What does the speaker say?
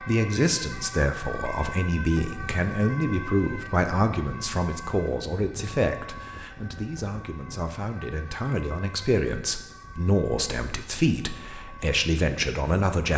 The existence, therefore, of any being can only be proved by arguments from its cause or its effect, and these arguments are founded entirely on experience. Nor stamped its feet. Eshley ventured on another jab.